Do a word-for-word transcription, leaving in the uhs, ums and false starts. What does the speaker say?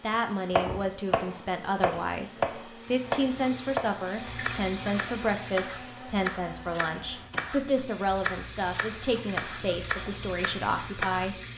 That money was to have been spent otherwise. Fifteen cents for supper, ten cents for breakfast, ten cents for lunch. But this irrelevant stuff is taking up space that the story should occupy.